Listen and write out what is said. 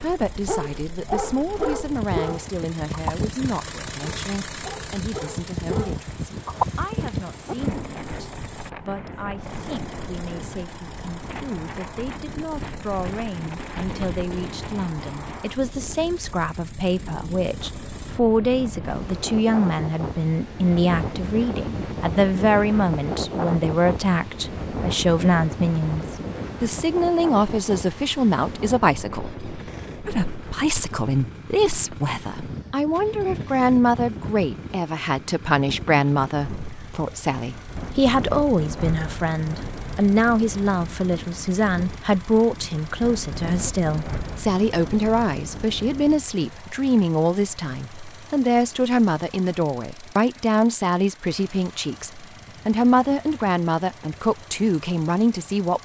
Herbert decided that the small piece of meringue still in her hair was not worth mentioning, and he listened to her with interest. I have not seen them yet, but I think we may safely conclude that they did not draw rein until they reached London. It was the same scrap of paper which, 4 days ago, the two young men had been in the act of reading, at the very moment when they were attacked by Chauvelin's minions. The signalling officer's official mount is a bicycle. But a bicycle in this weather! I wonder if Grandmother Great ever had to punish Grandmother, thought Sally. He had always been her friend, and now his love for little Suzanne had brought him closer to her still. Sally opened her eyes, for she had been asleep, dreaming all this time. And there stood her mother in the doorway, right down Sally's pretty pink cheeks. And her mother and grandmother and cook too came running to see what